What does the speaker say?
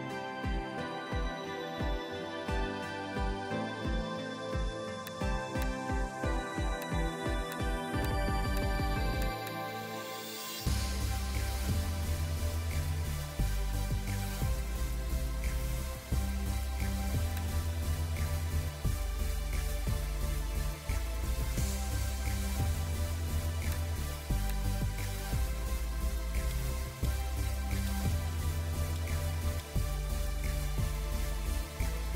(no speech)